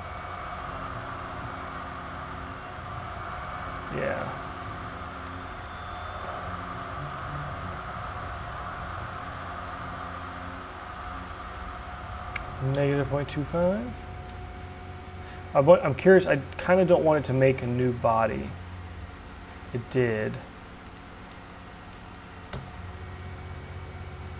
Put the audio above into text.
Yeah. -0.25. I'm curious, I kind of don't want it to make a new body. It did.